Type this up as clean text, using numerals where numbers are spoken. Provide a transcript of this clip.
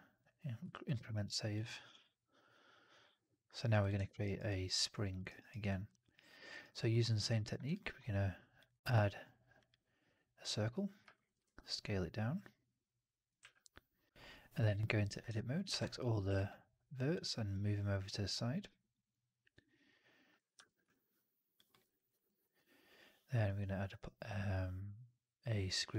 increment save. So now we're going to create a spring again. So using the same technique, we're going to add a circle, scale it down, and then go into edit mode, select all the verts and move them over to the side. Then we're going to add a screw